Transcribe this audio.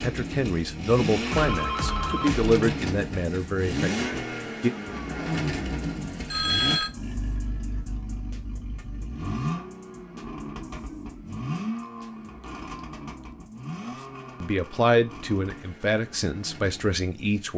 Patrick Henry's notable climax could be delivered in that manner very effectively. Be applied to an emphatic sentence by stressing each